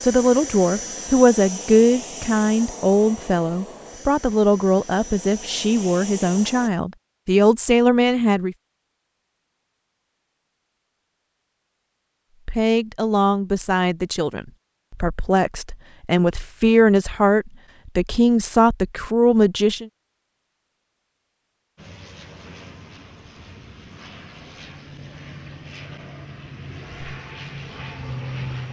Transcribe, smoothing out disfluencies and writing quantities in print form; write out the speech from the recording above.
So the little dwarf, who was a good, kind old fellow, brought the little girl up as if she were his own child. The old sailorman had pegged along beside the children. Perplexed, and with fear in his heart, the king sought the cruel magician.